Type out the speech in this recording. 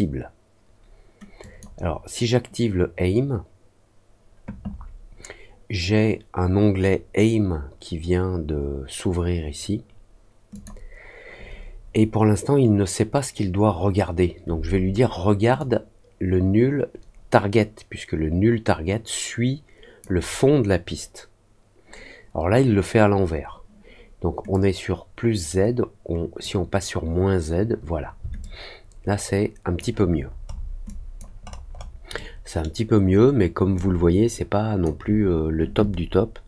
cible. Alors, si j'active le Aim, j'ai un onglet Aim qui vient de s'ouvrir ici. Et pour l'instant, il ne sait pas ce qu'il doit regarder. Donc, je vais lui dire « Regarde le nul target », puisque le nul target suit le fond de la piste. Alors là, il le fait à l'envers. Donc, on est sur plus Z. Si on passe sur moins Z, voilà. Là, c'est un petit peu mieux. C'est un petit peu mieux, mais comme vous le voyez, c'est pas non plus le top du top.